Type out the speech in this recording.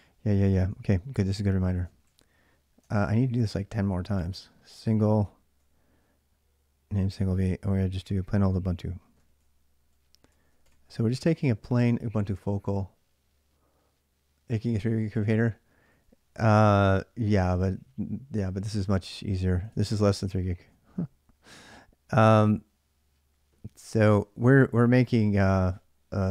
Yeah. Okay, good. This is a good reminder. I need to do this like 10 more times. Single name single v, and we're going to just do plain old Ubuntu. So we're just taking a plain Ubuntu focal, making it through your computer. Yeah, but this is much easier. This is less than 3 gig. So we're making